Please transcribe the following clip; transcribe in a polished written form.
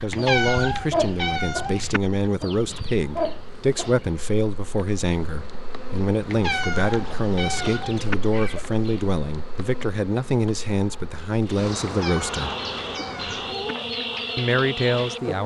There's no law in Christendom against basting a man with a roast pig. Dick's weapon failed before his anger, and when at length the battered colonel escaped into the door of a friendly dwelling, the victor had nothing in his hands but the hind legs of the roaster. Merry Tales, the Hour